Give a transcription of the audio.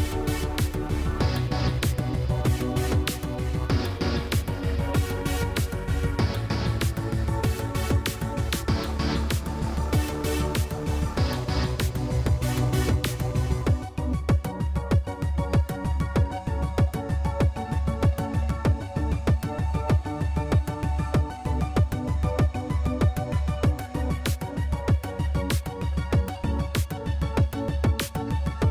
(no speech)